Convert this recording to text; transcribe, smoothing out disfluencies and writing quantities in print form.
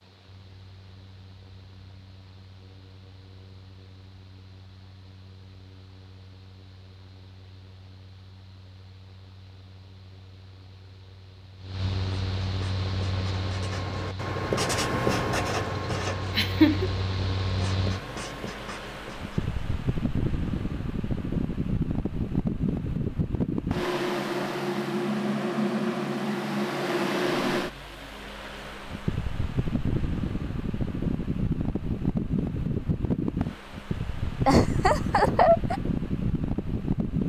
(no speech)